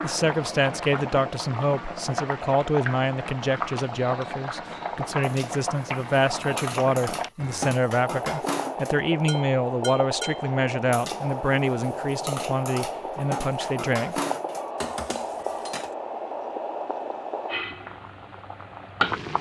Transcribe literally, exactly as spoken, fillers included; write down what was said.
This circumstance gave the doctor some hope, since it recalled to his mind the conjectures of geographers concerning the existence of a vast stretch of water in the center of Africa. At their evening meal, the water was strictly measured out, and the brandy was increased in quantity in the punch they drank.